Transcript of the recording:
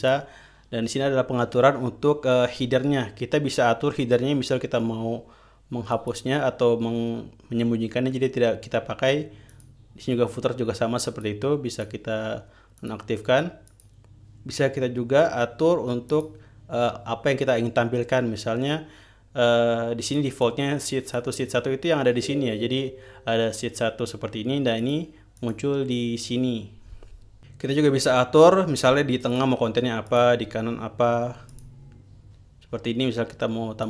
Dan di sini adalah pengaturan untuk headernya. Kita bisa atur headernya, misal kita mau menghapusnya atau menyembunyikannya, jadi tidak kita pakai. Di sini juga footer juga sama seperti itu, bisa kita nonaktifkan. Bisa kita juga atur untuk apa yang kita ingin tampilkan. Misalnya di sini defaultnya sheet 1 itu yang ada di sini ya. Jadi ada sheet 1 seperti ini, dan ini muncul di sini. Kita juga bisa atur misalnya di tengah mau kontennya apa, di kanan apa. Seperti ini misal kita mau tambah